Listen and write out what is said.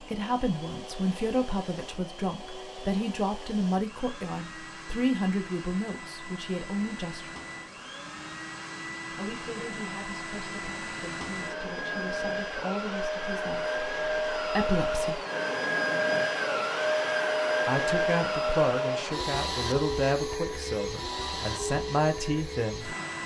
It happened once when Fyodor Pavlovich was drunk that he dropped in a muddy courtyard 300-ruble notes, which he had only just dropped. A week later he had his first attack, to which he was subject all the rest of his life. Epilepsy. I took out the plug and shook out the little dab of quicksilver, and sent my teeth in.